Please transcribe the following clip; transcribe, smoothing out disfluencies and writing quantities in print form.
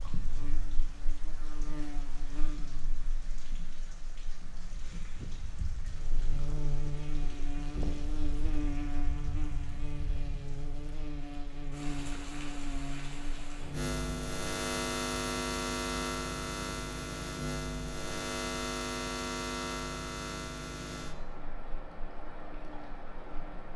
(no speech)